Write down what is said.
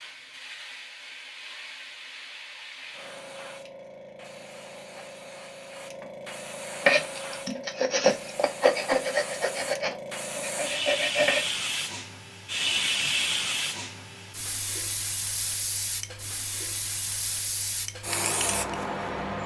(no speech)